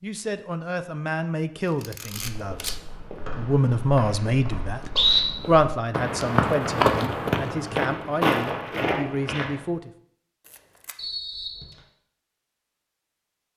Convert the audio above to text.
You said on Earth a man may kill the thing he loves. A woman of Mars may do that. Grantline had some 20 men, and his camp, I knew, would be reasonably fortified.